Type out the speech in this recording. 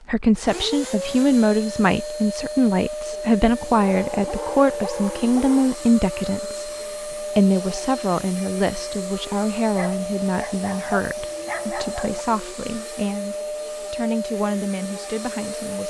Her conception of human motives might, in certain lights, have been acquired at the court of some kingdom in decadence, and there were several in her list of which our heroine had not even heard. To play softly, and, turning to one of the men who stood behind him, was